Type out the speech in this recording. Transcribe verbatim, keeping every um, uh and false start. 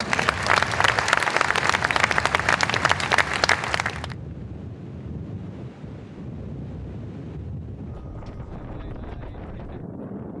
(no speech)